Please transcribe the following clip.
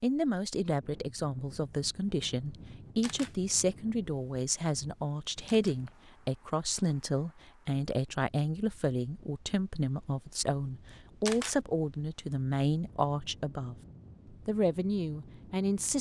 In the most elaborate examples of this condition, each of these secondary doorways has an arched heading, a cross lintel, and a triangular filling or tympanum of its own, all subordinate to the main arch above. The revenue, an insistent